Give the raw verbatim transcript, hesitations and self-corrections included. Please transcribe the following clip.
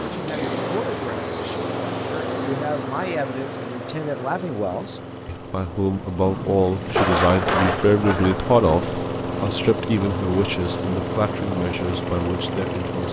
But you have your photographs to show that. You have my evidence of Lieutenant Laughingwells, by whom, above all, she desired to be favourably thought of, are stripped even her wishes in the flattering measures by which their influence